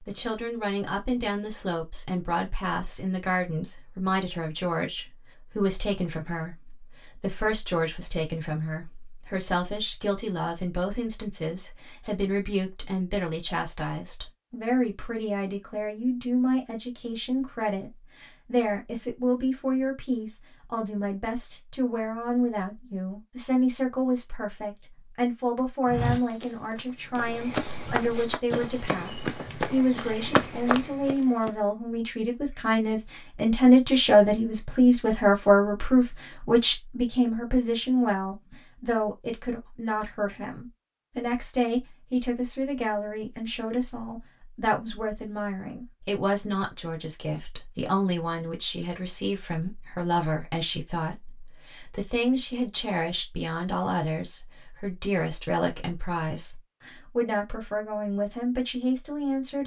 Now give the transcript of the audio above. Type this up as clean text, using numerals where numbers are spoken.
The children running up and down the slopes and broad paths in the gardens reminded her of George, who was taken from her. The first George was taken from her. Her selfish, guilty love in both instances had been rebuked and bitterly chastised. "Very pretty, I declare. You do my education credit. There, if it will be for your peace, I'll do my best to wear on without you." The semicircle was perfect, and full before them like an arch of triumph under which they were to pass. He was gracious only to Lady Morville, whom he treated with kindness intended to show that he was pleased with her for a reproof which became her position well, though it could not hurt him. The next day he took us through the gallery and showed us all that was worth admiring. It was not George's gift, the only one which she had received from her lover, as she thought. The thing she had cherished beyond all others, her dearest relic and prize. Would not prefer going with him, but she hastily answered